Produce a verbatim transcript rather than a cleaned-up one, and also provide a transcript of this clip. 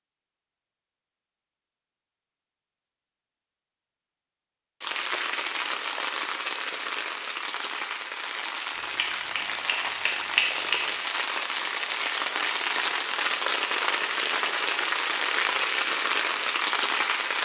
(no speech)